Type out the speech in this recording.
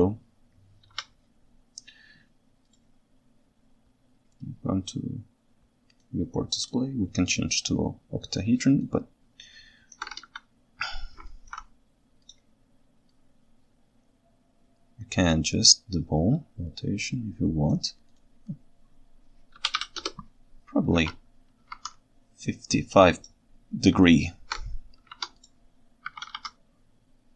Going to viewport display, we can change to octahedron, but you can adjust the bone rotation if you want. Probably 55 degree.